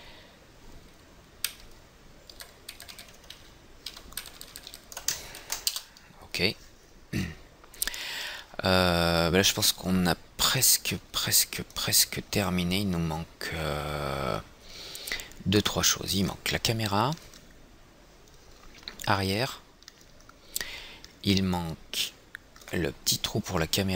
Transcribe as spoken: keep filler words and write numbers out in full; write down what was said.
Ok. Euh, bah là, je pense qu'on a presque, presque, presque terminé. Il nous manque euh, deux, trois choses. Il manque la caméra arrière. Il manque le petit trou pour la caméra.